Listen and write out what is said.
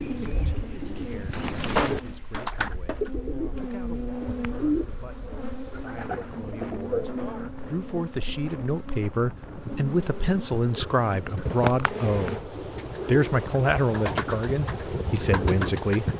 Totally scared. It's great cutaway. Took out a wallet and looked at the button. Society of Colonial Wars. Drew forth a sheet of notepaper and with a pencil inscribed a broad O. "There's my collateral, Mr. Cargan," he said whimsically.